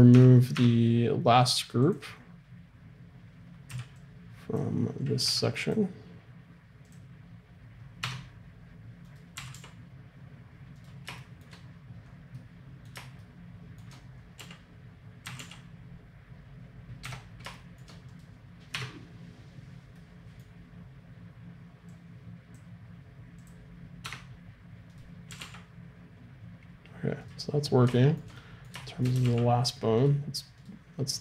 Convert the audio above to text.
Remove the last group from this section. Okay, so that's working. In terms of the last bone, let's